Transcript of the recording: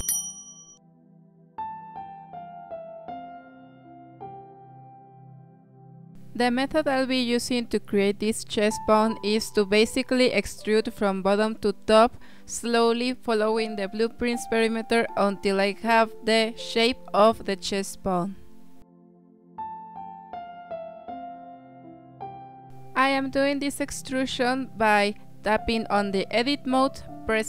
The method I'll be using to create this chest bone is to basically extrude from bottom to top, slowly following the blueprint's perimeter until I have the shape of the chest bone. I am doing this extrusion by tapping on the edit mode, pressing